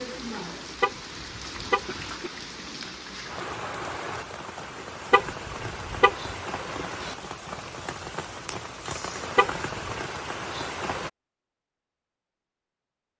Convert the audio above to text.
(no speech)